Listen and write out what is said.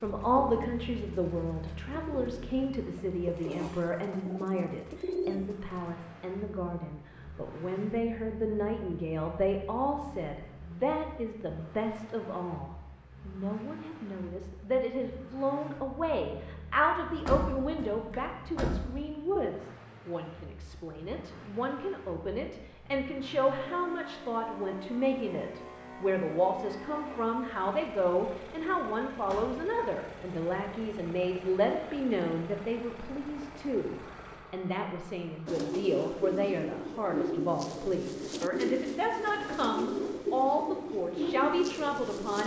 From all the countries of the world, travelers came to the city of the emperor and admired it, and the palace, and the garden. But when they heard the nightingale, they all said, "That is the best of all." No one had noticed that it had flown away out of the open window back to its green woods. One can explain it, one can open it, and can show how much thought went to making it, where the waltzes come from, how they go, and how one follows another. And the lackeys and maids let it be known that they were pleased too. And that was saying a good deal, for they are the hardest of all to please. And if it does not come, all the court shall be trampled upon